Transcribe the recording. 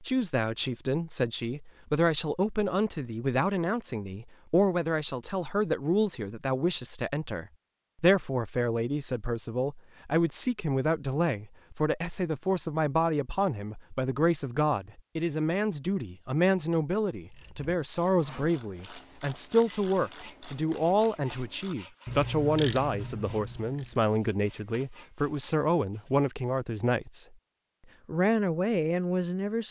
Choose thou, chieftain, said she, whether I shall open unto thee without announcing thee, or whether I shall tell her that rules here that thou wishest to enter. Therefore, fair lady, said Perceval, I would seek him without delay, for to essay the force of my body upon him, by the grace of God. It is a man's duty, a man's nobility, to bear sorrows bravely, and still to work, to do all and to achieve. Such a one as I, said the horseman, smiling good-naturedly, for it was Sir Owen, one of King Arthur's knights. Ran away and was never